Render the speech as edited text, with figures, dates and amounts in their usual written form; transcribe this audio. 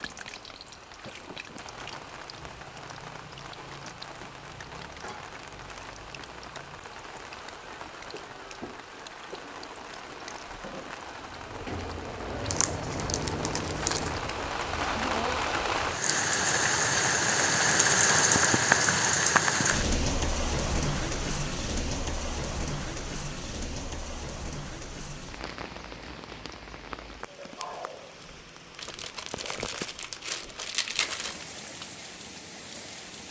(no speech)